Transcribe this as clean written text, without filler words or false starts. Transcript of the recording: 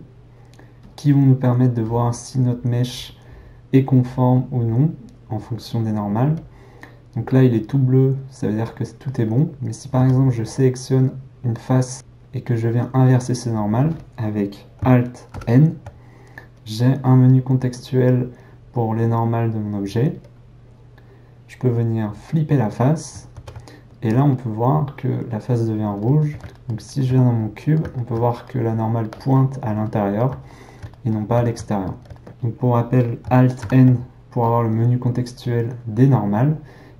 qui vont nous permettre de voir si notre mesh est conforme ou non en fonction des normales. Donc là il est tout bleu, ça veut dire que tout est bon, mais si par exemple je sélectionne une face et que je viens inverser ces normales avec Alt N, j'ai un menu contextuel pour les normales de mon objet. Je peux venir flipper la face et là on peut voir que la face devient rouge. Donc si je viens dans mon cube, on peut voir que la normale pointe à l'intérieur et non pas à l'extérieur. Donc pour rappel, Alt N pour avoir le menu contextuel des normales